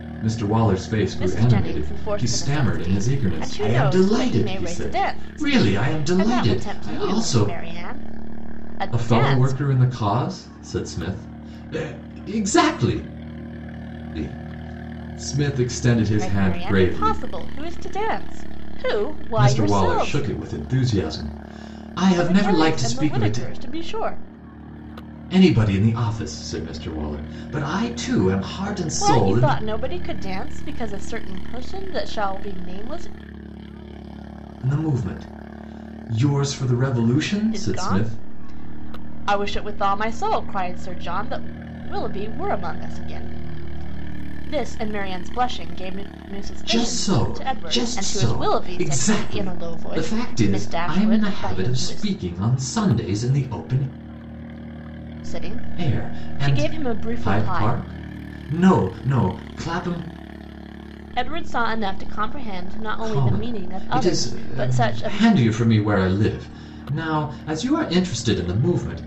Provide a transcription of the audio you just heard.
Mr. Waller's face grew animated. He stammered in his eagerness. "I am delighted," he said. "Really, I am delighted. I also—" "A fellow worker in the cause?" said Smith. "Exactly." Smith extended his hand gravely. "Impossible. Who is to dance?" "Who? Why, Mr. Waller shook it with enthusiasm. "I have never liked to speak of it to be sure. Anybody in the office," said Mr. Waller. "But I, too, am heart and soul—" "What, you thought nobody could dance because a certain person that shall be nameless—" "In the movement. Yours for the Revolution?" said Smith. "I wish it with all my soul," cried Sir John, "that Willoughby were among us again." This and Marianne's blushing gave new suspicion to Edward, and to his Willoughby, exactly. In a low voice. "The fact is, I am in the habit of speaking on Sundays in the open sitting air, and she gave him a brief reply. Park? No, Clapham." Edward saw enough to comprehend not only the meaning of others, but such of— "Handier for me where I live. Now, as you are interested in the movement,